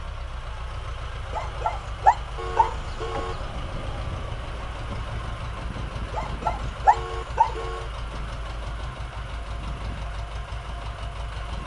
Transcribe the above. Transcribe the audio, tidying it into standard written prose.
(no speech)